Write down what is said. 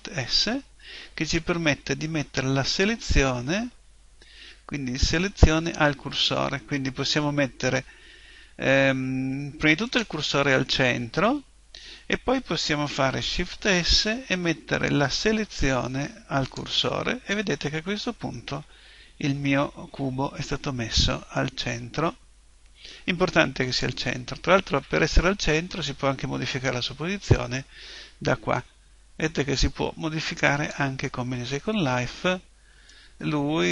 S, che ci permette di mettere la selezione, quindi selezione al cursore, quindi possiamo mettere prima di tutto il cursore al centro e poi possiamo fare Shift S e mettere la selezione al cursore, e vedete che a questo punto il mio cubo è stato messo al centro. Importante che sia al centro, tra l'altro per essere al centro si può anche modificare la sua posizione da qua. Vedete che si può modificare anche con Menu Second Life, lui